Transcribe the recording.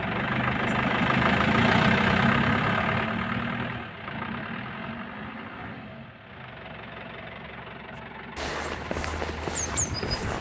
(no speech)